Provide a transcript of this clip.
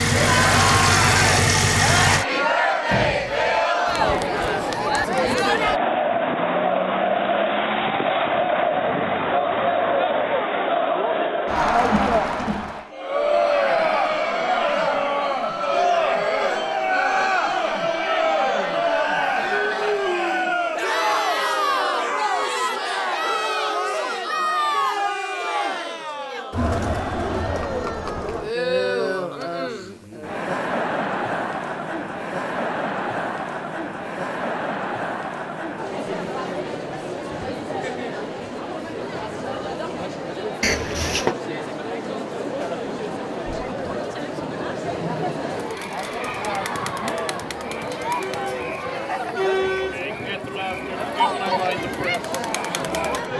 (no speech)